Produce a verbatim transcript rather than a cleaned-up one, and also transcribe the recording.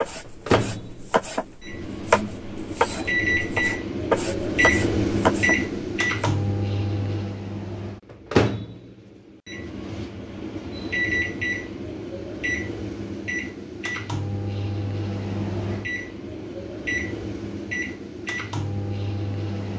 (no speech)